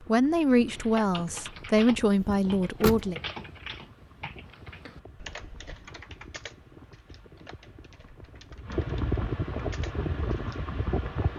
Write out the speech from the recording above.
When they reached Wells, they were joined by Lord Audley.